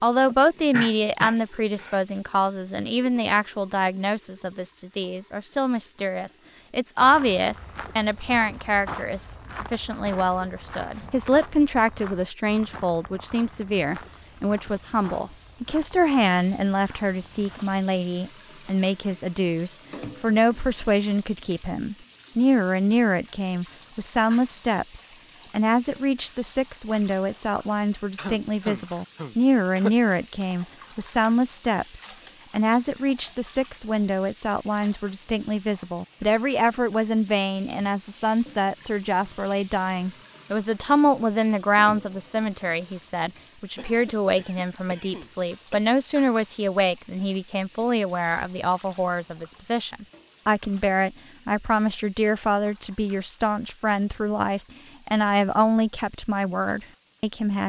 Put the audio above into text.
Although both the immediate and the predisposing causes and even the actual diagnosis of this disease are still mysterious, its obvious and apparent character is sufficiently well understood." His lip contracted with a strange fold which seemed severe, and which was humble. He kissed her hand, and left her to seek my lady and make his adieus, for no persuasion could keep him. Nearer and nearer it came, with soundless steps, and as it reached the 6th window its outlines were distinctly visible. Nearer and nearer it came, with soundless steps, and as it reached the 6th window its outlines were distinctly visible. But every effort was in vain, and as the sun set Sir Jasper lay dying. It was the tumult within the grounds of the cemetery, he said, which appeared to awaken him from a deep sleep. But no sooner was he awake than he became fully aware of the awful horrors of his position. "I can bear it. I promised your dear father to be your staunch friend through life, and I have only kept my word. Make him happy.